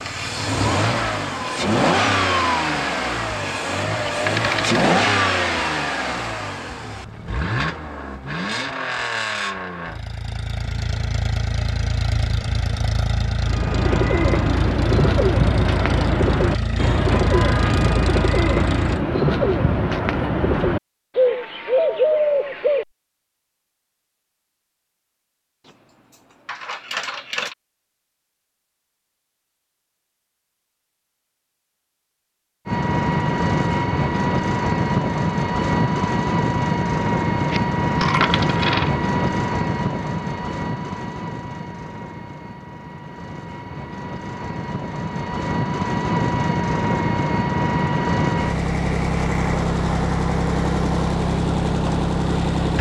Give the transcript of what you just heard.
(no speech)